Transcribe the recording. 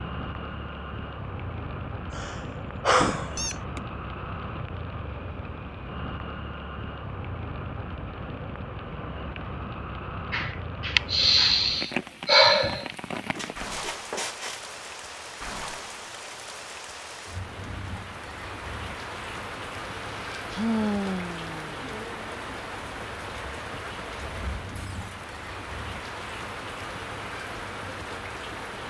(no speech)